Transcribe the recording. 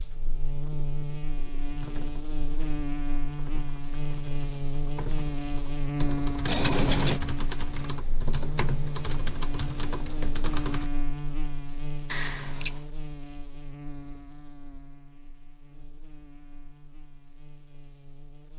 (no speech)